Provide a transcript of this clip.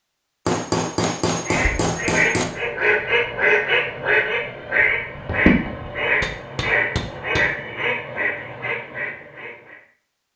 (no speech)